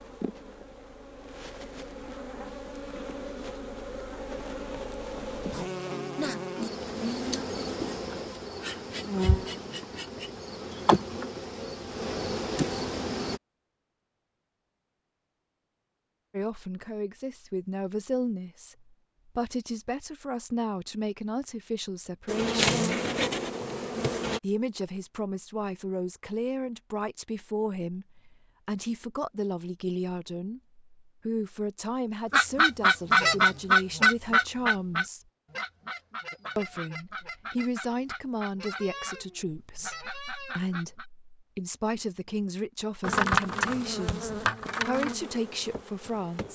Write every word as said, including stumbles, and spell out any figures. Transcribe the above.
Very often coexists with nervous illness, but it is better for us now to make an artificial separation. The image of his promised wife arose clear and bright before him, and he forgot the lovely Guilliadun, who for a time had so dazzled his imagination with her charms. Sovereign, he resigned command of the Exeter troops, and, in spite of the king's rich offers and temptations, hurried to take ship for France.